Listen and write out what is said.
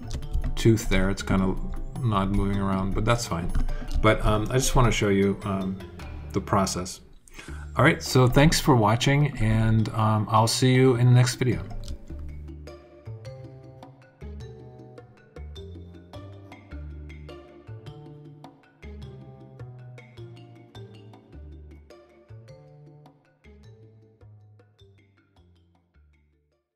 tooth there. It's kind of not moving around, but that's fine. But I just want to show you the process. All right, so thanks for watching, and I'll see you in the next video.